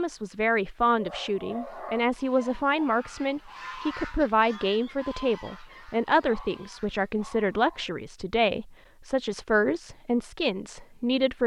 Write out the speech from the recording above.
Thomas was very fond of shooting, and as he was a fine marksman, he could provide game for the table, and other things which are considered luxuries today, such as furs and skins needed for